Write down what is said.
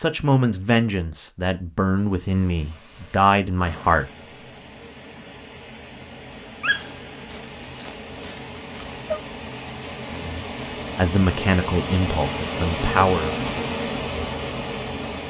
Such moments' vengeance that burned within me died in my heart. As the mechanical impulses and power